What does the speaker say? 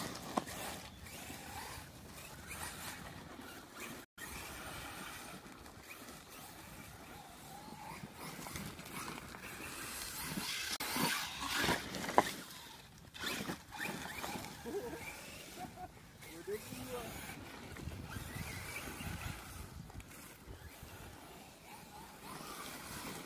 (no speech)